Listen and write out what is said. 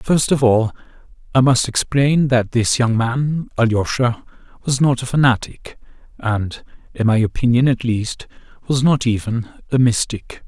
First of all, I must explain that this young man, Alyosha, was not a fanatic, and, in my opinion at least, was not even a mystic.